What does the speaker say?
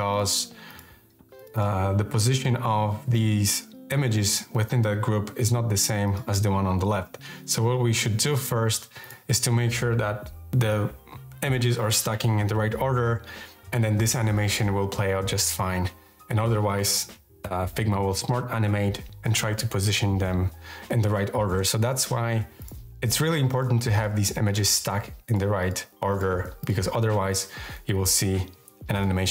because the position of these images within that group is not the same as the one on the left. So what we should do first is to make sure that the images are stacking in the right order, and then this animation will play out just fine. And otherwise, Figma will smart animate and try to position them in the right order. So that's why it's really important to have these images stacked in the right order, because otherwise you will see an animation